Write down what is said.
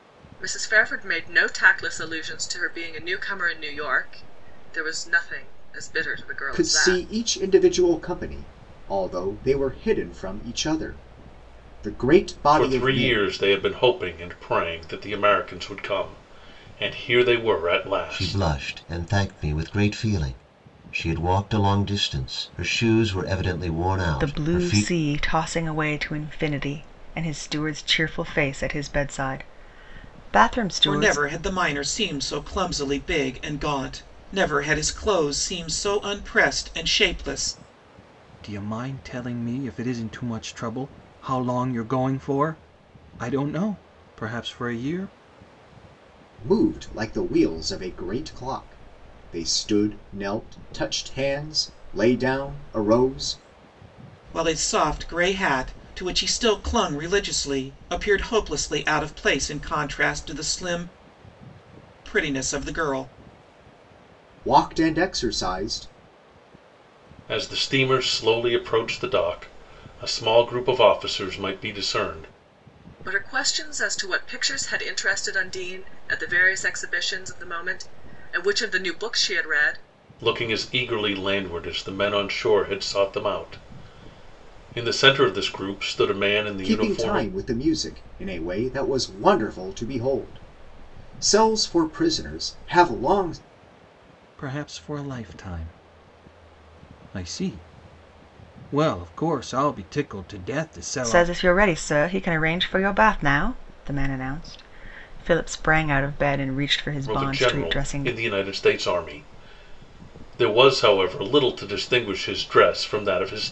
Mrs. Fairford made no tactless allusions to her being a newcomer in New York. There was nothing as bitter to the girl as that. Could see each individual company, although they were hidden from each other. The great body of men. For 3 years they had been hoping and praying that the Americans would come, and here they were at last. She blushed and thanked me with great feeling. She had walked a long distance. Her shoes were evidently worn out. The blue sea tossing away to infinity, and his steward's cheerful face at his bedside. Bathroom stewards. For never had the miner seemed so clumsily big and gaunt. Never had his clothes seemed so unpressed and shapeless. Do you mind telling me, if it isn't too much trouble, how long you're going for? I don't know. Perhaps for a year? Moved like the wheels of a great clock. They stood, knelt, touched hands, lay down, arose, while his soft grey hat, to which he still clung religiously, appeared hopelessly out of place in contrast to the slim prettiness of the girl. Walked and exercised. As the steamer slowly approached the dock, a small group of officers might be discerned. But her questions as to what pictures had interested Undine at the various exhibitions of the moment, and which of the new books she had read, looking as eagerly landward as the men on shore had sought them out. In the center of this group stood a man in the uniform, keeping time with the music in a way that was wonderful to behold. Cells for prisoners have long, perhaps for a lifetime. I see. Well, of course, I'll be tickled to death to sell. Says if you're ready, sir, he can arrange for your bath now, the man announced. Philip sprang out of bed and reached for his Bond Street dressing gown. In the United States Army. There was, however, little to distinguish his dress from that of his